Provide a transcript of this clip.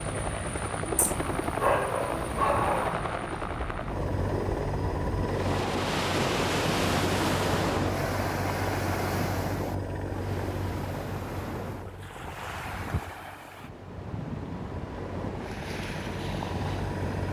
(no speech)